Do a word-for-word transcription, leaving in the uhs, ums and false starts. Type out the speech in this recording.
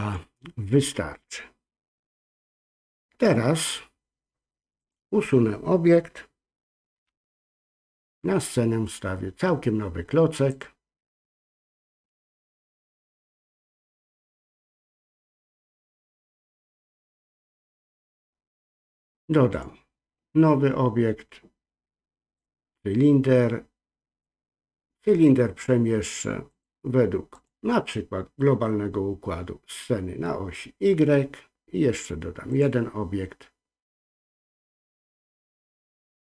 wystarczy. Teraz usunę obiekt. Na scenę wstawię całkiem nowy klocek. Dodam nowy obiekt, cylinder. Cylinder przemieszczę według na przykład globalnego układu sceny na osi Y i jeszcze dodam jeden obiekt.